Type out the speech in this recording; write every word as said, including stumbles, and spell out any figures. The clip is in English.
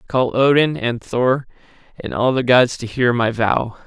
Call Odin and Thor and all the gods to hear my vow.